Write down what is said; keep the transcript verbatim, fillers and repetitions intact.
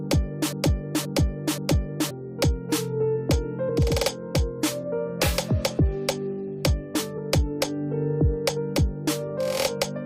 (no speech)